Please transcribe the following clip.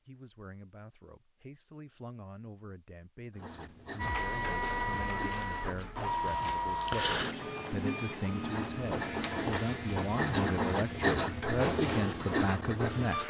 He was wearing a bathrobe, hastily flung on over a damp bathing suit, and the bare legs terminating in a pair of disreputable slippers, fitted the thing to his head, so that the elongated electrode pressed against the back of his neck,